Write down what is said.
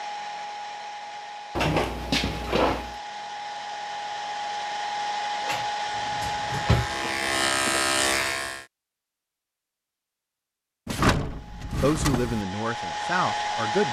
Those who live in the north and south are good